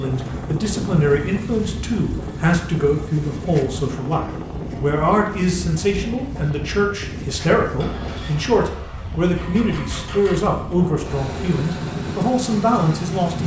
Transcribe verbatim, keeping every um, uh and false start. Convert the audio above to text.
The disciplinary influence, too, has to go through the whole social life. Where art is sensational and the church hysterical, in short, where the community stirs up overstrong feelings, the wholesome balance is lost